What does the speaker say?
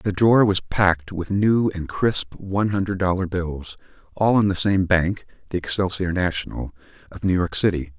The drawer was packed with new and crisp $100 bills, all in the same bank, the Excelsior National, of New York City.